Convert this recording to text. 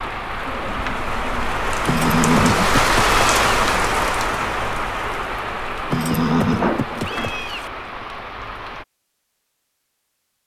(no speech)